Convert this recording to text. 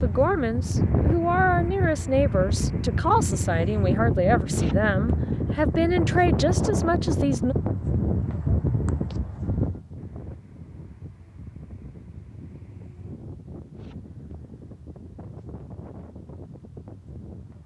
The Gormans, who are our nearest neighbors to Call Society, and we hardly ever see them, have been in trade just as much as these.